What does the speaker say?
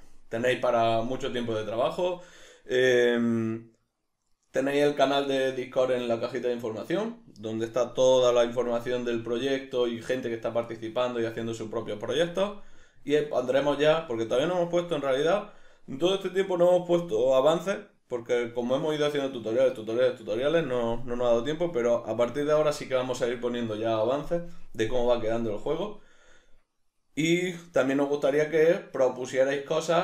Tenéis para mucho tiempo de trabajo. Tenéis el canal de Discord en la cajita de información, donde está toda la información del proyecto y gente que está participando y haciendo sus propios proyectos. Y pondremos ya, porque todavía no hemos puesto en realidad, en todo este tiempo no hemos puesto avances, porque como hemos ido haciendo tutoriales, no nos ha dado tiempo, pero a partir de ahora sí que vamos a ir poniendo ya avances de cómo va quedando el juego. Y también nos gustaría que propusierais cosas